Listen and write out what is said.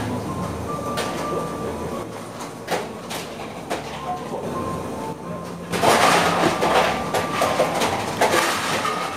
(no speech)